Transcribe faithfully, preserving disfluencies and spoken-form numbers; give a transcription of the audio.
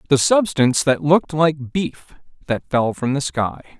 the substance that looked like beef that fell from the sky.